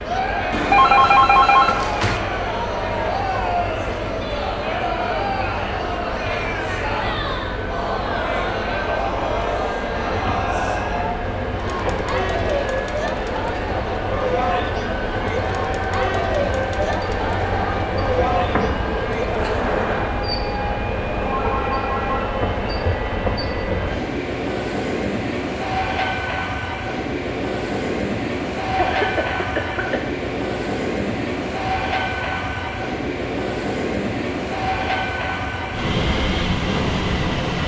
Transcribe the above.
(no speech)